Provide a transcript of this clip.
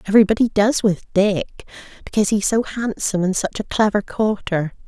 Everybody does with Dick, because he's so handsome and such a clever courter.